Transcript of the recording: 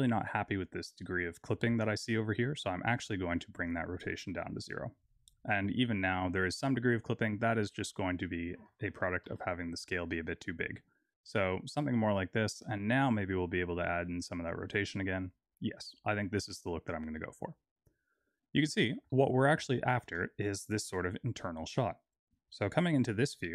not happy with this degree of clipping that I see over here, so I'm actually going to bring that rotation down to 0. And even now, there is some degree of clipping. That is just going to be a product of having the scale be a bit too big. So something more like this, and now maybe we'll be able to add in some of that rotation again. Yes, I think this is the look that I'm going to go for. You can see what we're actually after is this sort of internal shot. So coming into this view,